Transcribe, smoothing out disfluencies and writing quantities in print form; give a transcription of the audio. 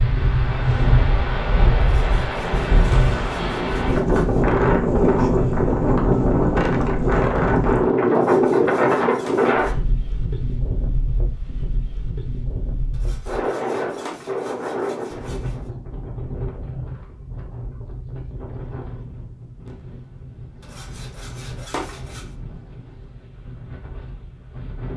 (no speech)